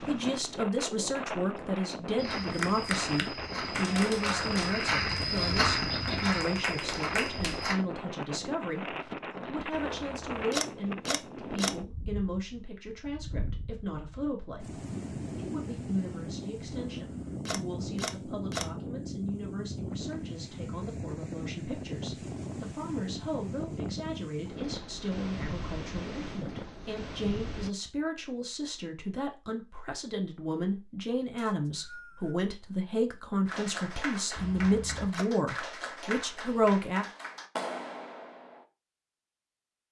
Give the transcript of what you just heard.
The gist of this research work that is dead to the democracy is universally merits of fairness, moderation of statement, and final touch of discovery would have a chance to live and gift people in a motion picture transcript, if not a photoplay. It would be university extension. We'll see if the public documents and university researches take on the form of motion pictures. The farmer's hoe, though exaggerated, is still an agricultural implement. Aunt Jane is a spiritual sister to that unprecedented woman, Jane Addams, who went to the Hague Conference for Peace in the midst of war. Which heroic act